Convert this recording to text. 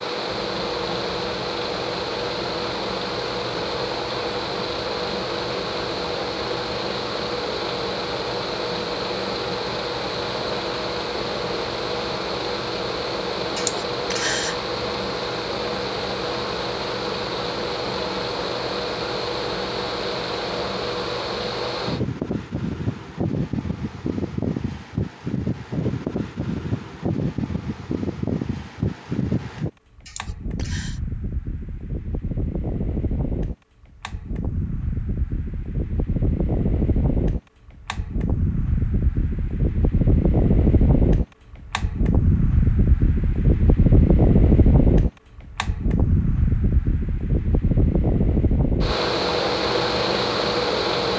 (no speech)